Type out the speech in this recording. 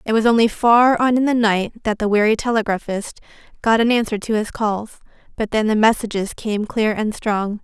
It was only far on in the night that the weary telegraphist got an answer to his calls, but then the messages came clear and strong.